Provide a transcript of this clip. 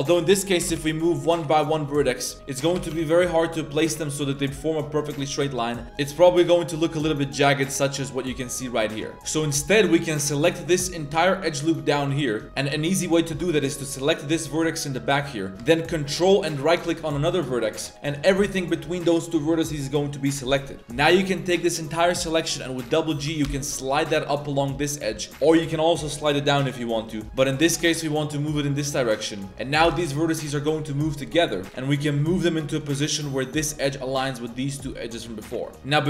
Although in this case, if we move 1 by 1 vertex, it's going to be very hard to place them so that they form a perfectly straight line. It's probably going to look a little bit jagged, such as what you can see right here. So instead, we can select this entire edge loop down here. And an easy way to do that is to select this vertex in the back here, then control and right click on another vertex, and everything between those two vertices is going to be selected. Now you can take this entire selection and with double G you can slide that up along this edge, or you can also slide it down if you want to, but in this case we want to move it in this direction. And now these vertices are going to move together, and we can move them into a position where this edge aligns with these two edges from before. Now